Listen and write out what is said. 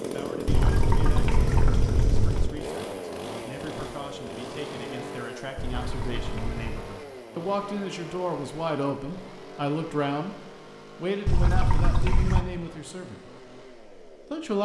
power to the investigated activities for his researches, and every precaution to be taken against their attracting observation in the neighborhood. I walked in as your door was wide open. I looked round, waited, and went out without leaving my name with your servant. Don't you